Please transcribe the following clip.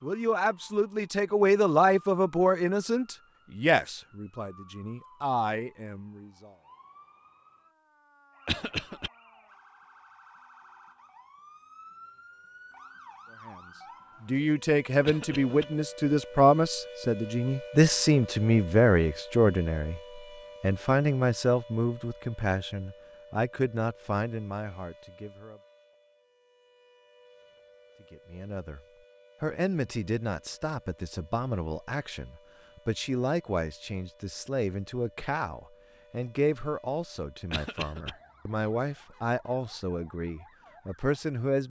Will you absolutely take away the life of a poor innocent?" "Yes," replied the genie, "I am resolved." "Do you take heaven to be witness to this promise?" said the genie. This seemed to me very extraordinary, and finding myself moved with compassion, I could not find in my heart to give her to get me another. Her enmity did not stop at this abominable action, but she likewise changed the slave into a cow, and gave her also to my farmer. My wife, I also agree. A person who has